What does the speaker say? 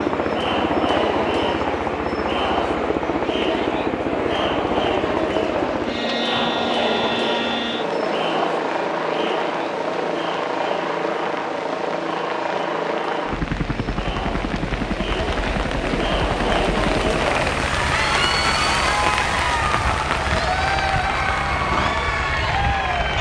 (no speech)